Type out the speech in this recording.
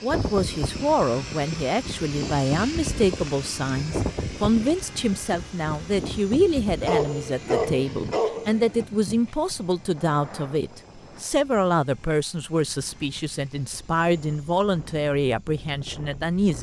What was his horror when he actually, by unmistakable signs, convinced himself now that he really had enemies at the table and that it was impossible to doubt of it. Several other persons were suspicious and inspired involuntary apprehension and uneasiness.